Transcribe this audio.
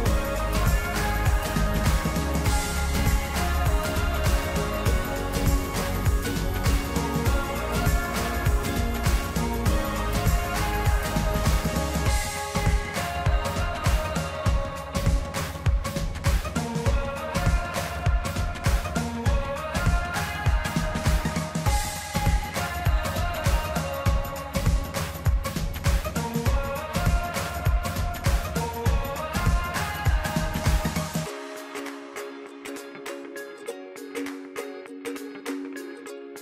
(no speech)